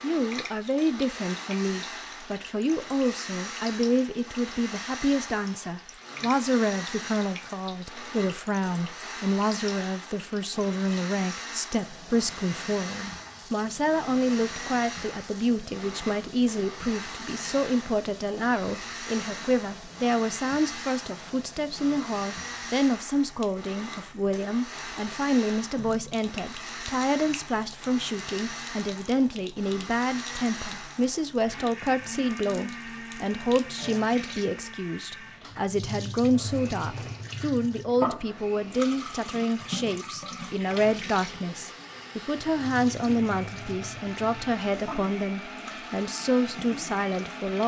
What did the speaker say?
You are very different from me, but for you also I believe it would be the happiest answer." "Lazarev," the colonel called, with a frown, and Lazarev, the first soldier in the rank, stepped briskly forward. Marcella only looked quietly at the beauty which might easily prove to be so important an arrow in her quiver. There were sounds first of footsteps in the hall, then of some scolding of William, and finally Mr. Boyce entered, tired and splashed from shooting, and evidently in a bad temper. Mrs. Westall curtsied low, and hoped she might be excused, as it had grown so dark. Soon the old people were dim tottering shapes in a red darkness. She put her hands on the mantelpiece and dropped her head upon them, and so stood silent for long.